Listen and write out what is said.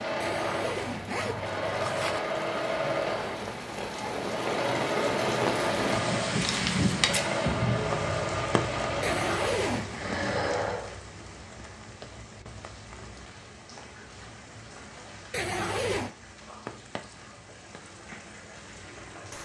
(no speech)